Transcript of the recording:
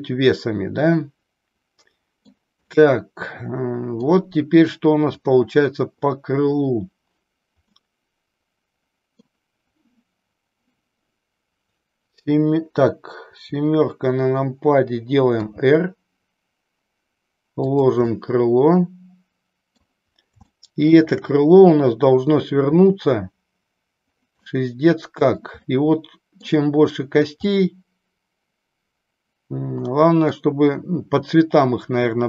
весами, да. Так, вот теперь что у нас получается по крылу. Так, семерка на нампаде, делаем R, ложим крыло. И это крыло у нас должно свернуться шиздец как. И вот чем больше костей, главное, чтобы по цветам их, наверное,